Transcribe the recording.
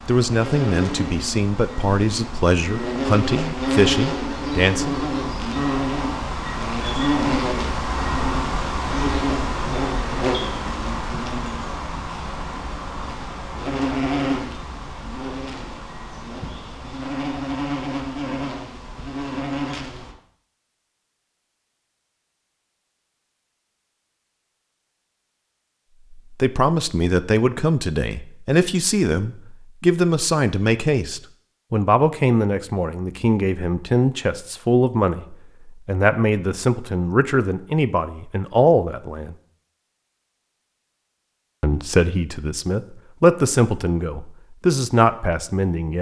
There was nothing then to be seen but parties of pleasure, hunting, fishing, dancing. They promised me that they would come today, and if you see them, give them a sign to make haste. When Babo came the next morning, the king gave him 10 chests full of money, and that made the simpleton richer than anybody in all that land. And said he to the smith, "Let the simpleton go. This is not past mending yet."